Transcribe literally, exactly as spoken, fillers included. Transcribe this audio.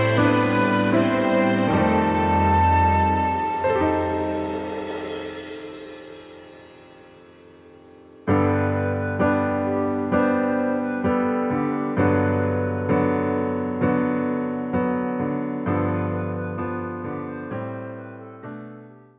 (no speech)